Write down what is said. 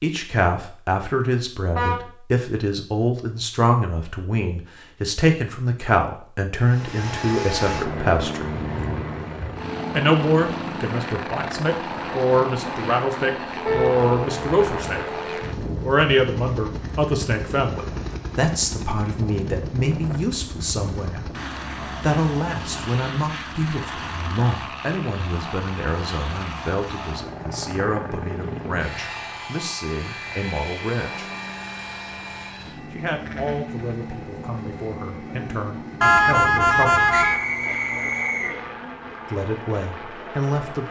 Each calf after it is branded, if it is old and strong enough to wean, is taken from the cow and turned into a separate pasture. And no more did Mr. Blacksnake, or Mr. Rattlesnake, or Mr. Gophersnake, or any other member of the snake family. That's the part of me that may be useful somewhere. That'll last when I'm not beautiful anymore. Anyone who has been in Arizona and failed to visit the Sierra Bonita Ranch missed seeing a model ranch. She had all the river people come before her in turn and tell their troubles. Let it lay, and left the